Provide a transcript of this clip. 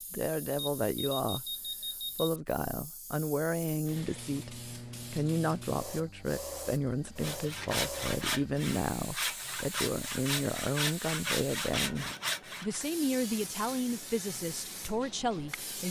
Daredevil that you are, full of guile, unwearying in deceit, can you not drop your tricks and your instinctive falsehood even now that you are in your own country again? The same year, the Italian physicist Torricelli